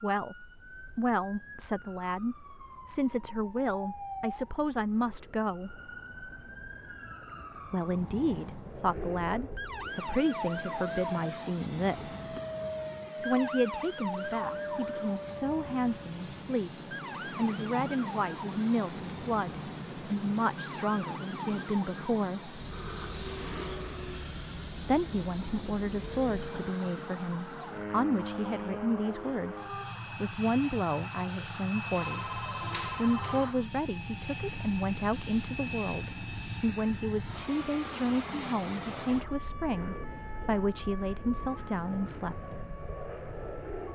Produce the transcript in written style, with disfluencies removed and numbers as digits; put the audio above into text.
"Well, well," said the lad, "since it's her will, I suppose I must go." "Well, indeed," thought the lad, "a pretty thing to forbid my seeing this." So when he had taken his bath he became so handsome and sleek, and as red and white as milk at flood, and much stronger than he had been before. Then he went and ordered a sword to be made for him, on which he had written these words: "With one blow I have slain 40. When the sword was ready he took it and went out into the world, and when he was 2 days' journey from home he came to a spring, by which he laid himself down and slept.